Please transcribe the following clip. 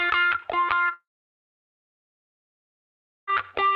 (no speech)